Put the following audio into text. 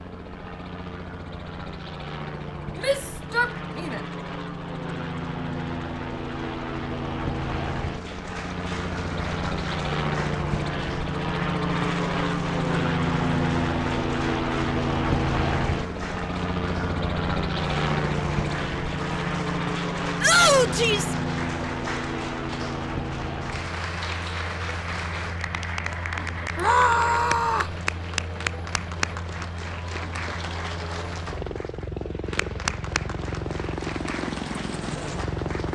Mr. Peanut! Oh, jeez!